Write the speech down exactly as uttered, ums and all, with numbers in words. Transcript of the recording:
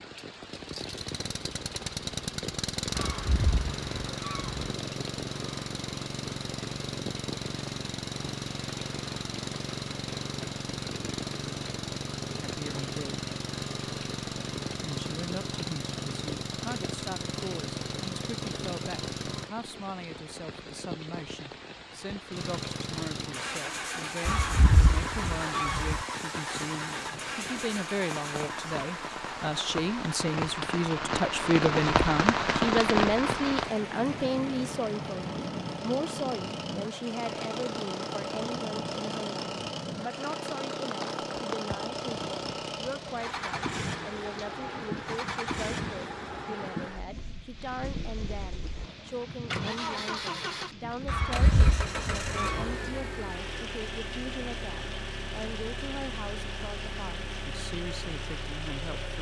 Half smiling at herself at the sudden motion, send for the doctor tomorrow for yourself, and then, make your mind easier, you can see him. Has you been a very long walk today? Asked she, and seeing his refusal to touch food of any kind. She was immensely and unfeignedly sorry for him, more sorry than she had ever been for anyone in her life, but not sorry enough to deny his word. You are quite right, and you have nothing to reproach yourself with. You never had. She turned and ran, choking and blinded, down the staircase of an emptier flight to take refuge in a cab, and go to her house across the park. It seriously affected her health, for